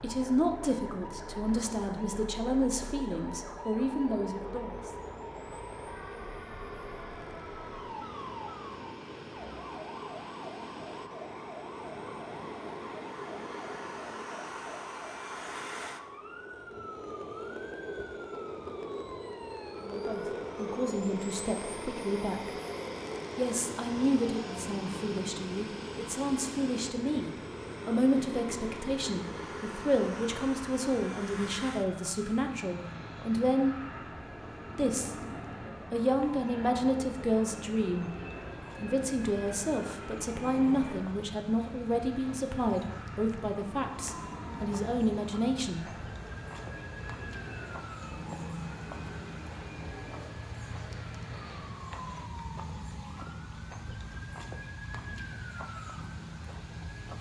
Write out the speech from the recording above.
It is not difficult to understand Mr. Challoner's feelings, or even those of Doris. Causing him to step quickly back. Yes, I knew that it would sound foolish to you. It sounds foolish to me. A moment of expectation, the thrill which comes to us all under the shadow of the supernatural, and then this, a young and imaginative girl's dream, convincing to herself, but supplying nothing which had not already been supplied both by the facts and his own imagination.